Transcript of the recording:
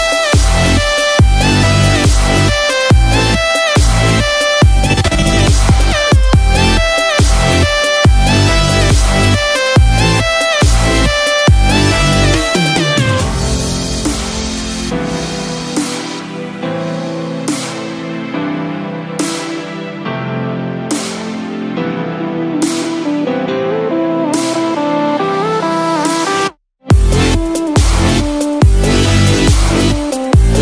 (no speech)